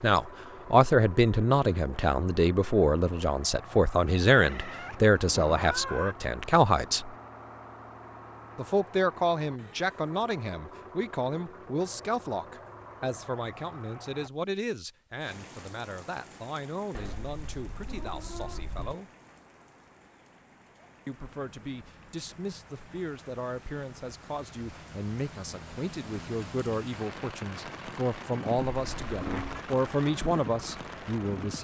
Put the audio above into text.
Now, Arthur had been to Nottingham town the day before Little John set forth on his errand, there to sell a half-score of tanned cowhides. "The folk there call him Jack o' Nottingham. We call him Will Scathelock. As for my countenance, it is what it is, and, for the matter of that, thine own is none too pretty, thou saucy fellow. You prefer to dismiss the fears that our appearance has caused you, and make us acquainted with your good or evil fortunes, for from all of us together, or from each one of us, you will receive